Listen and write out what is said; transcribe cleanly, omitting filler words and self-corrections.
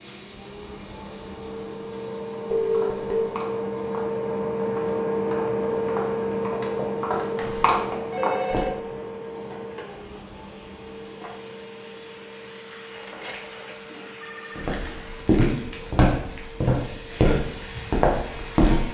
(no speech)